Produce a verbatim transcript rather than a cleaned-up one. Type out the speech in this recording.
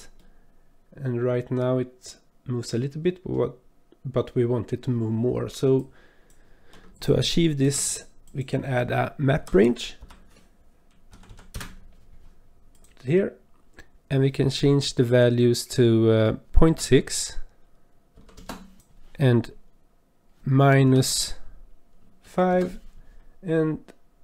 and right now it moves a little bit, but, but we want it to move more. So to achieve this, we can add a map range here, and we can change the values to uh, zero point six and minus five and